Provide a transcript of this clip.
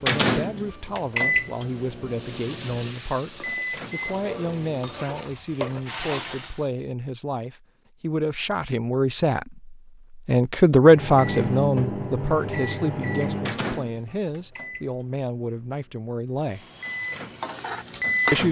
For the bad Rufe Tolliver, while he whispered at the gate, knowing the part the quiet young man silently seated in the porch would play in his life, he would have shot him where he sat. And could the Red Fox have known the part his sleeping guest was to play in his, the old man would have knifed him where he lay.